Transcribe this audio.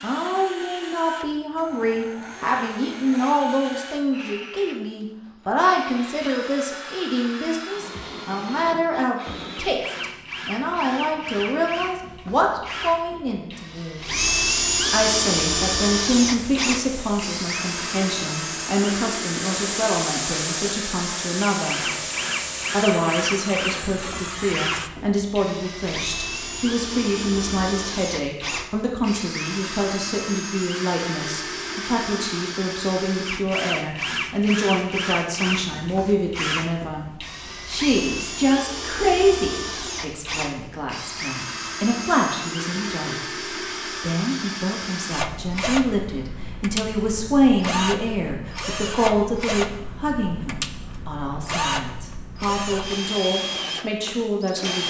I may not be hungry, having eaten all those things you gave me, but I consider this eating business a matter of taste, and I like to realize what's going into me. I say that when a thing completely surpasses my comprehension, I am accustomed not to dwell on that thing, but to pass to another. Otherwise his head was perfectly clear, and his body refreshed. He was free from the slightest headache. On the contrary, he felt a certain degree of lightness, the faculty for absorbing the pure air, and enjoying the bright sunshine more vividly than ever. "She's just crazy," exclaimed the Glass Cat. In a flash he was in the dark. Then he felt himself gently lifted until he was swaying in the air, with the folds of the roof hugging him on all sides. Half-open door made sure that he would